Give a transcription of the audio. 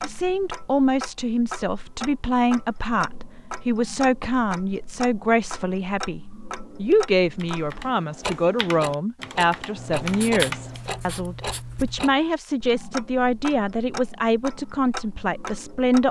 seemed almost to himself to be playing a part. He was so calm, yet so gracefully happy. "You gave me your promise to go to Rome after 7 years," puzzled, which may have suggested the idea that it was able to contemplate the splendor